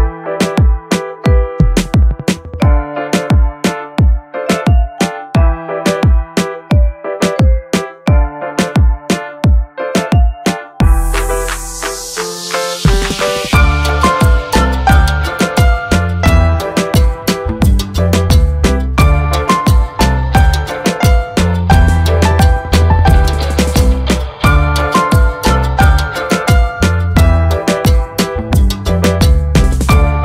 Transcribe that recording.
(no speech)